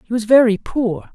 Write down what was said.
He was very poor.